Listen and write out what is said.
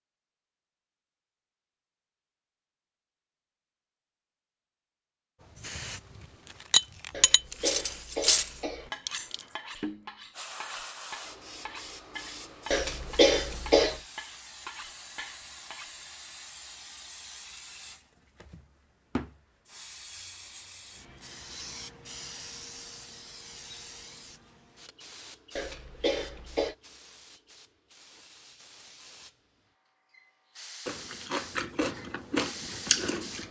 (no speech)